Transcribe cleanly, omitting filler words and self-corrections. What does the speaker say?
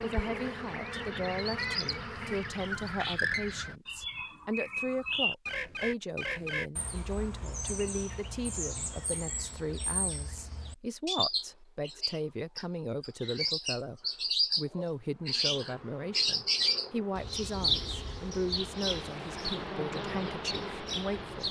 With a heavy heart, the girl left him to attend to her other patients, and at 3 o'clock, Ajo came in and joined her to relieve the tedium of the next 3 hours. "Is what?" begged Tavia, coming over to the little fellow, with no hidden show of admiration. He wiped his eyes and blew his nose on his pink bordered handkerchief, and wakeful.